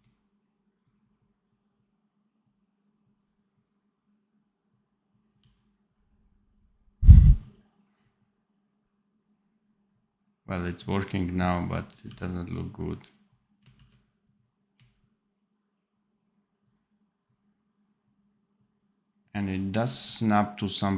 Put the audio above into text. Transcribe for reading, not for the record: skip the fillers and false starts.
Well, it's working now, but it doesn't look good. And it does snap to some